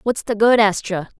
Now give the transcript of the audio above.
What's the good, Astra?